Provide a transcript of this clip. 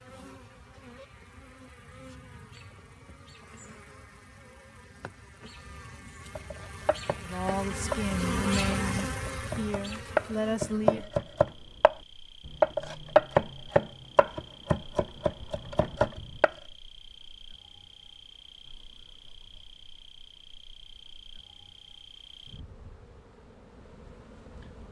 All the skin remain here. Let us leave.